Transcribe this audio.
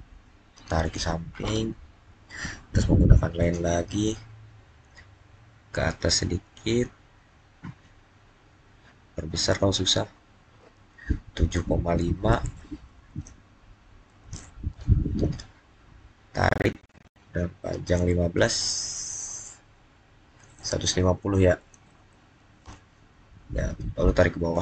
tarik ke samping, terus menggunakan line lagi ke atas sedikit, perbesar kalau susah, 7,5, tarik dan panjang 15, 150 ya, baru tarik ke bawah.